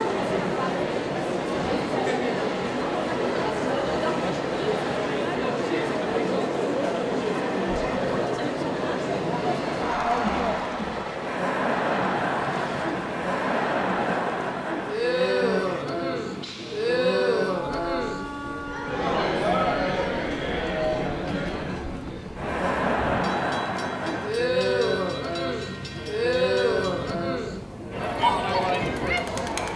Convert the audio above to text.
(no speech)